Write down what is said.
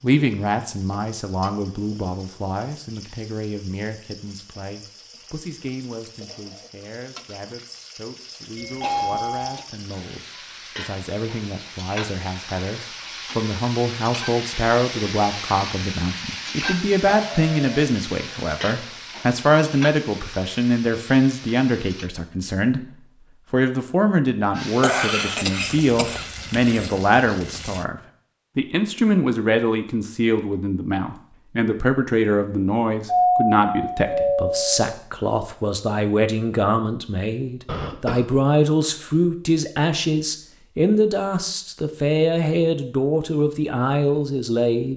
leaving rats and mice along with blue bottle flies in the category of mere kitten's play. Pussy's game list includes hares, rabbits, stoats, weasels, water rats, and moles, besides everything that flies or has feathers, from the humble household sparrow to the black cock of the mountain. It would be a bad thing in a business way, however, as far as the medical profession and their friends the undertakers are concerned, for if the former did not work with additional zeal, many of the latter would starve. The instrument was readily concealed within the mouth, and the perpetrator of the noise could not be detected. Of sackcloth was thy wedding garment made, thy bridal's fruit is ashes, in the dust the fair-haired daughter of the isles is laid.